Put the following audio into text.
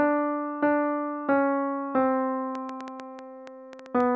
(no speech)